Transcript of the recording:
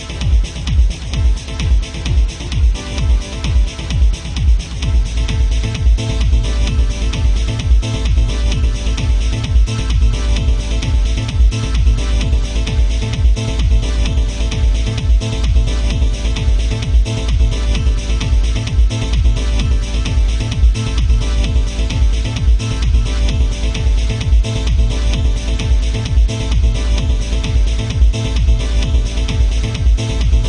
(no speech)